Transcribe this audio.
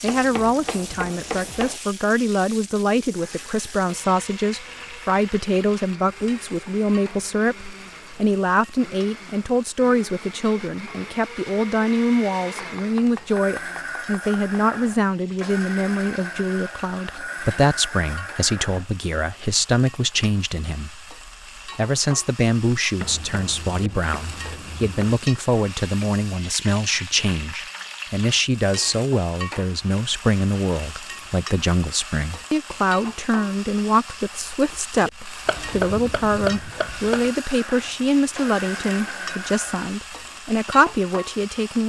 They had a rollicking time at breakfast, for Gardy Ludd was delighted with the crisp brown sausages, fried potatoes and buckwheats with real maple syrup, and he laughed and ate and told stories with the children and kept the old dining room walls ringing with joy as they had not resounded within the memory of Julia Cloud. But that spring, as he told Bagheera, his stomach was changed in him. Ever since the bamboo shoots turned spotty brown, he had been looking forward to the morning when the smells should change. And this she does so well that there is no spring in the world like the jungle spring. Julia Cloud turned and walked with swift step to the little parlor where lay the paper she and Mr. Luddington had just signed, and a copy of which he had taken